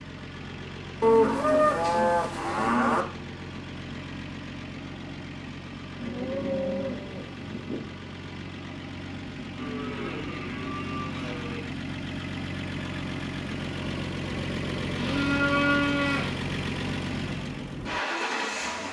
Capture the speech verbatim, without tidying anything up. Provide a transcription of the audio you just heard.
(no speech)